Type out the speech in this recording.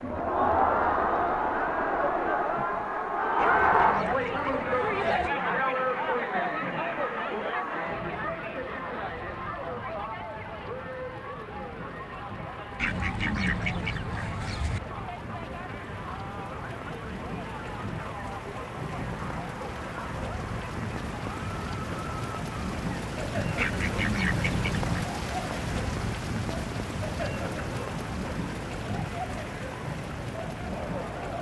(no speech)